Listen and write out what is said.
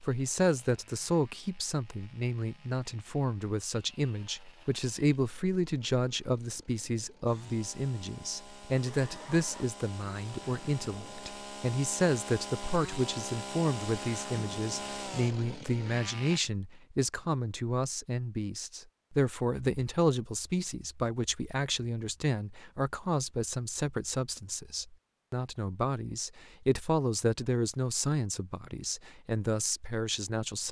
For he says that the soul keeps something, namely, not informed with such image, which is able freely to judge of the species of these images, and that this is the mind or intellect. And he says that the part which is informed with these images, namely the imagination, is common to us and beasts. Therefore, the intelligible species, by which we actually understand, are caused by some separate substances. Not know bodies, it follows that there is no science of bodies, and thus perishes natural